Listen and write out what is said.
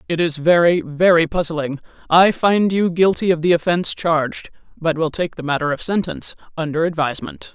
It is very, very puzzling. I find you guilty of the offense charged, but will take the matter of sentence under advisement.